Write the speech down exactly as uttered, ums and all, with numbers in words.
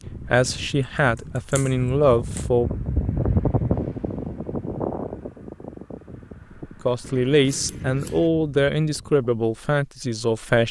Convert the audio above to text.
as she had a feminine love for costly lace and all their indescribable fantasies of fashion.